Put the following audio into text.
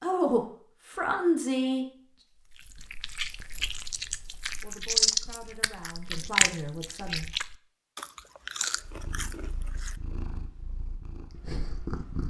Oh, Phronsie! Well, the boys crowded around and plied her with sudden